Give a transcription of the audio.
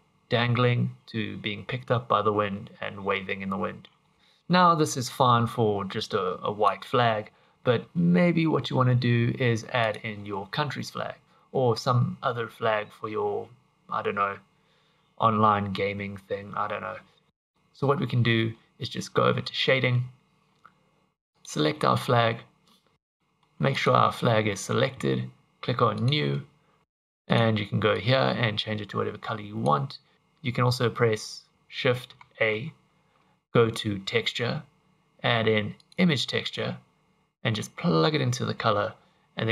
dangling to being picked up by the wind and waving in the wind. Now this is fine for just a white flag, but maybe what you want to do is add in your country's flag or some other flag for your, I don't know, online gaming thing, I don't know. So what we can do is just go over to shading, select our flag, make sure our flag is selected, click on new, and you can go here and change it to whatever color you want. You can also press Shift A, go to texture, add in image texture, and just plug it into the color